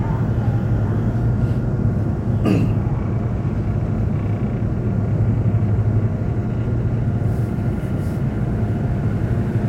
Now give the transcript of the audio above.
(no speech)